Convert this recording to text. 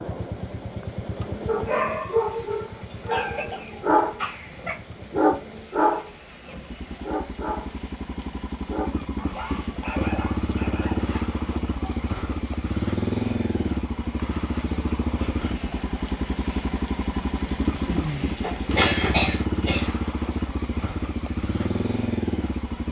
(no speech)